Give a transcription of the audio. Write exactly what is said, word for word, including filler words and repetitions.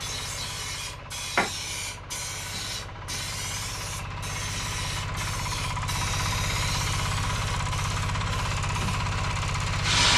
(no speech)